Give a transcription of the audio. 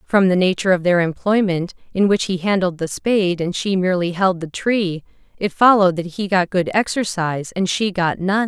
From the nature of their employment, in which he handled the spade and she merely held the tree, it followed that he got good exercise and she got none.